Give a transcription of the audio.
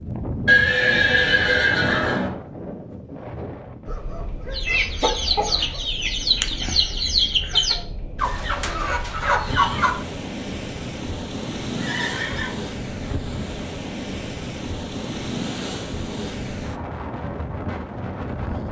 (no speech)